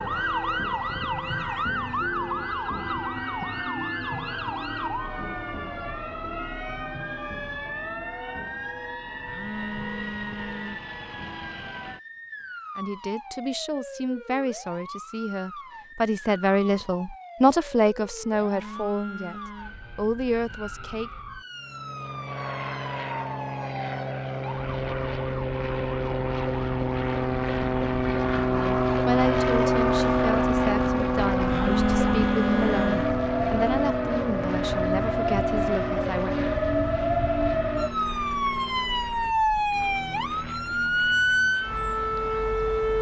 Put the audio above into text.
And he did, to be sure, seem very sorry to see her, but he said very little. Not a flake of snow had fallen yet. All the earth was caked told him she felt herself to be dying and wished to speak with him alone, and then I left the room, but I shall never forget his look as I went.